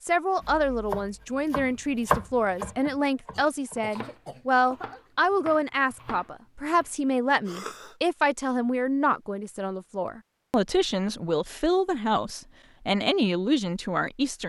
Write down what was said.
Several other little ones joined their entreaties to Flora's, and at length Elsie said, "Well, I will go and ask Papa. Perhaps he may let me, if I tell him we are not going to sit on the floor." Politicians will fill the house, and any allusion to our Eastern